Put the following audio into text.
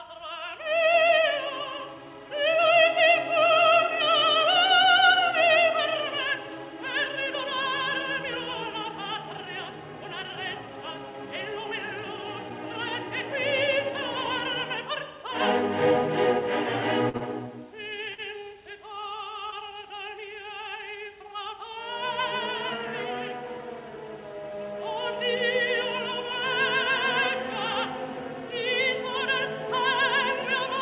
(no speech)